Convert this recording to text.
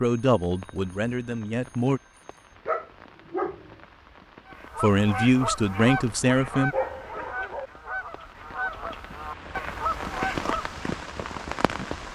throw doubled would render them yet more. For in view stood rank of seraphim,